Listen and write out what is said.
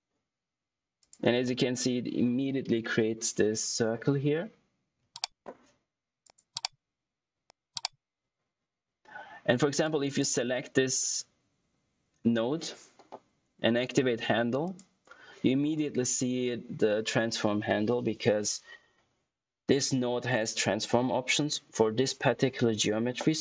And as you can see, it immediately creates this circle here. And for example, if you select this node and activate handle, you immediately see the transform handle, because this node has transform options for this particular geometry.